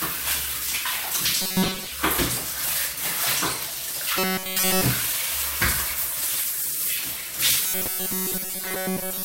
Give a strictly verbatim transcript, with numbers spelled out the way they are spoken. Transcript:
(no speech)